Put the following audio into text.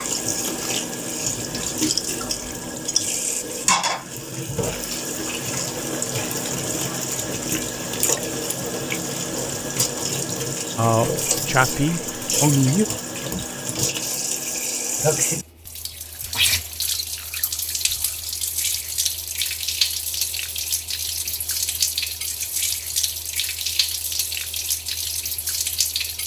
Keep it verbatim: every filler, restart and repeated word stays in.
Uh, Chappie, Ongui. Taxi.